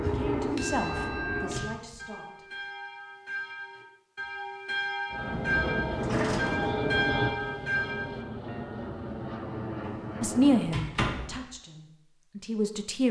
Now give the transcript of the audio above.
Came to himself with a slight start. Was near him, touched him, and he was deteriorating.